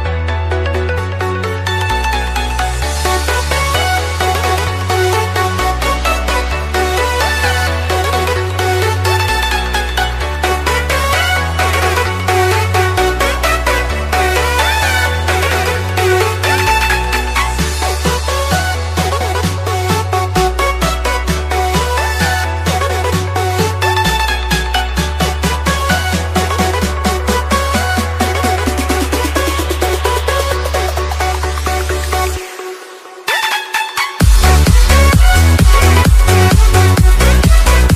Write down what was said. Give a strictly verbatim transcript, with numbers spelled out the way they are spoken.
(no speech)